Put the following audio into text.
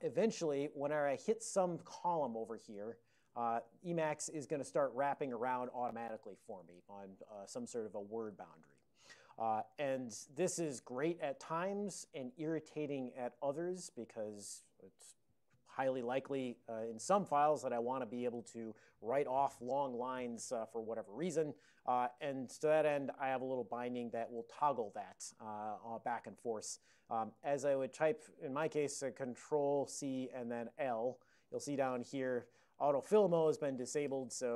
eventually, whenever I hit some column over here, Emacs is going to start wrapping around automatically for me on some sort of a word boundary. And this is great at times and irritating at others because it's highly likely in some files that I want to be able to write off long lines for whatever reason. And to that end, I have a little binding that will toggle that back and forth. As I would type, in my case, Control-C and then L, you'll see down here, autofill mode has been disabled, so